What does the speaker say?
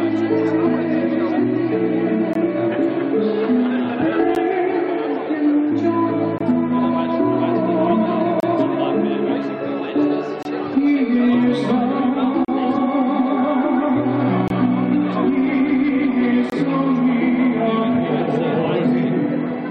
(no speech)